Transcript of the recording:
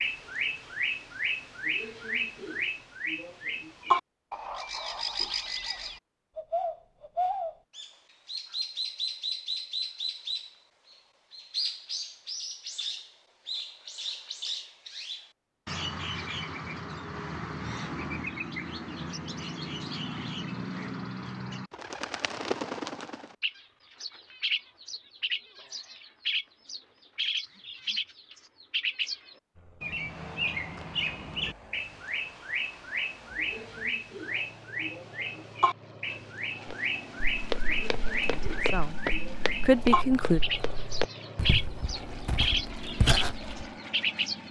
Could be concluded.